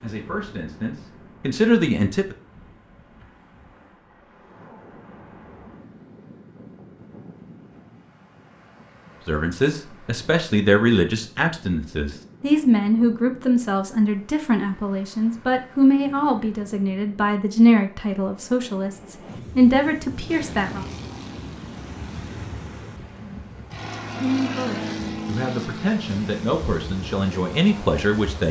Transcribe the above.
As a first instance, consider the antithesis. Observances, especially their religious abstinences. These men who group themselves under different appellations, but who may all be designated by the generic title of socialists, endeavored to pierce that rock. Who have the pretension that no person shall enjoy any pleasure which they